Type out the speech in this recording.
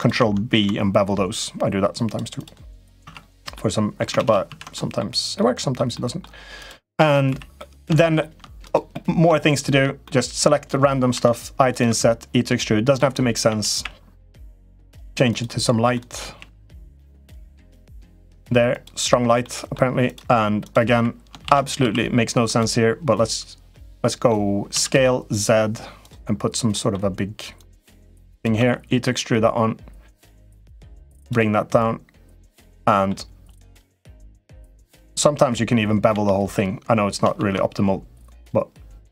Control B and bevel those. I do that sometimes too, for some extra, but sometimes it works, sometimes it doesn't. And then more things to do. Just select the random stuff, I to inset, E to extrude. Doesn't have to make sense. Change it to some light. There, strong light apparently. And again, absolutely makes no sense here, but let's go scale Z and put some sort of a big thing here. E to extrude that on. Bring that down. And sometimes you can even bevel the whole thing. I know it's not really optimal, but